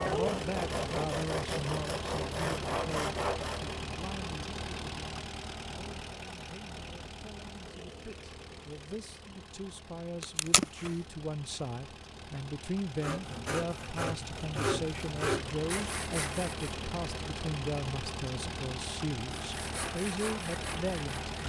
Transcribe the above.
With this, the two spires withdrew to one side, and between them there passed a conversation as grave as that which passed between their masters for series, hazy but valiant